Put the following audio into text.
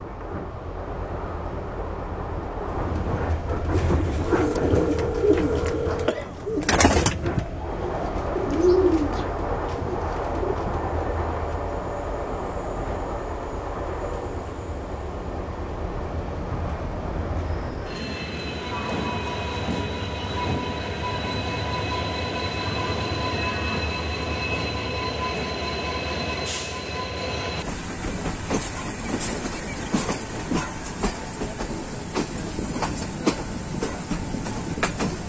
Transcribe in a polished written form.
(no speech)